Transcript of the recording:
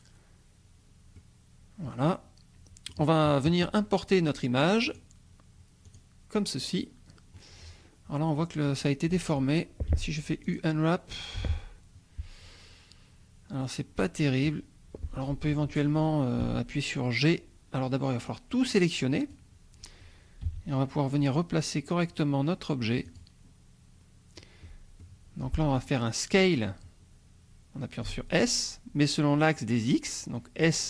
Voilà. On va venir importer notre image, comme ceci. Alors là, on voit que ça a été déformé. Si je fais unwrap, alors c'est pas terrible. Alors on peut éventuellement appuyer sur G. Alors d'abord, il va falloir tout sélectionner. Et on va pouvoir venir replacer correctement notre objet. Donc là, on va faire un scale en appuyant sur S, mais selon l'axe des X. Donc S